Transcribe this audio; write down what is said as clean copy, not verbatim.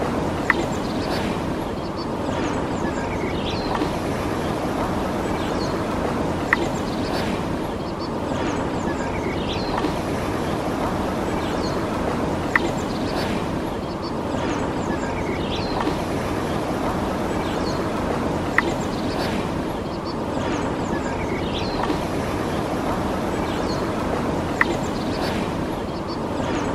(no speech)